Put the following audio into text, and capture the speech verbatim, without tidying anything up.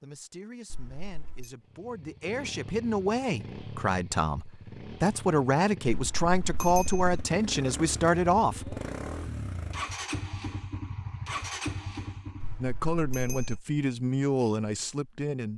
The mysterious man is aboard the airship, hidden away, cried Tom. That's what Eradicate was trying to call to our attention as we started off. That colored man went to feed his mule, and I slipped in and